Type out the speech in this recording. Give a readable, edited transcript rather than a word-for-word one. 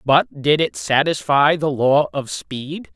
But did it satisfy the law of speed?